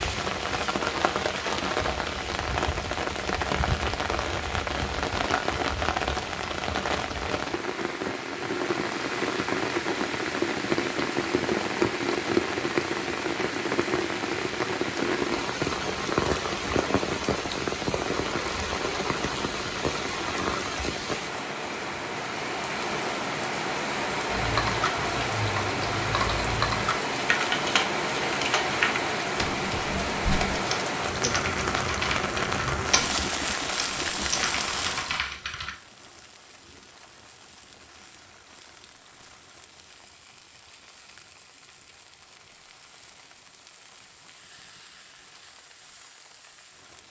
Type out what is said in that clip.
(no speech)